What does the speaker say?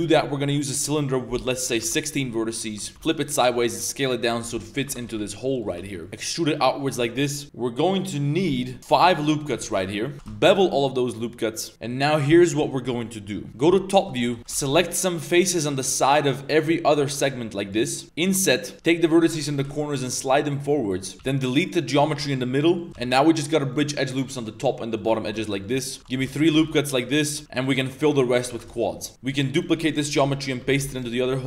To do that, we're going to use a cylinder with, let's say, 16 vertices, flip it sideways and scale it down so it fits into this hole right here. Extrude it outwards like this. We're going to need 5 loop cuts right here. Bevel all of those loop cuts. And now here's what we're going to do. Go to top view, select some faces on the side of every other segment like this. Inset, take the vertices in the corners and slide them forwards. Then delete the geometry in the middle. And now we just got to bridge edge loops on the top and the bottom edges like this. Give me 3 loop cuts like this, and we can fill the rest with quads. We can duplicate this geometry and paste it into the other hole.